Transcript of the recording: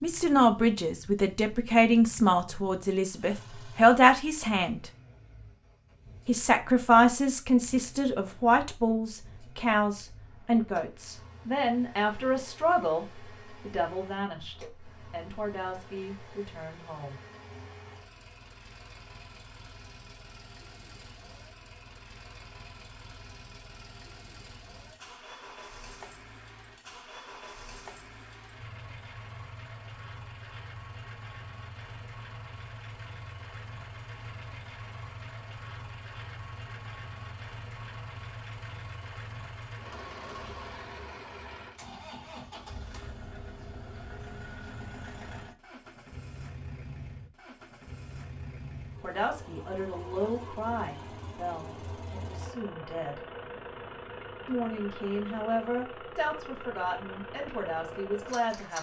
Mr. Noel Bridges, with a deprecating smile towards Elizabeth, held out his hand. His sacrifices consisted of white bulls, cows, and goats. Then, after a struggle, the devil vanished, and Twardowski returned home. Twardowski uttered a low cry, fell, and was soon dead. Morning came, however, doubts were forgotten, and Twardowski was glad to have